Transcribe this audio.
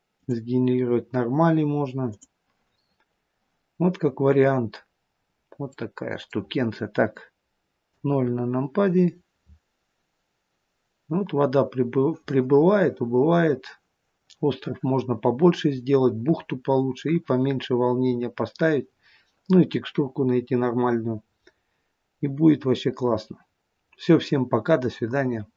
Сгенерировать нормали можно. Вот как вариант. Вот такая штукенция. Так, 0 на нампаде. Вот вода прибывает, убывает. Остров можно побольше сделать, бухту получше и поменьше волнения поставить. Ну и текстурку найти нормальную. И будет вообще классно. Все, всем пока, до свидания.